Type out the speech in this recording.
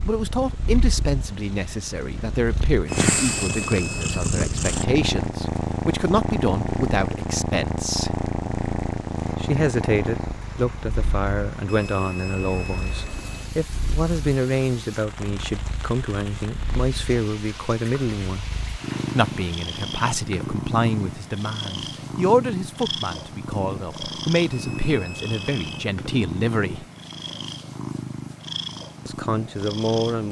But it was thought indispensably necessary that their appearance should equal the greatness of their expectations, which could not be done without expense. She hesitated, looked at the fire, and went on in a low voice. If what has been arranged about me should come to anything, my sphere will be quite a middling one. Not being in a capacity of complying with his demand, he ordered his footman to be called up, who made his appearance in a very genteel livery. I was conscious of more and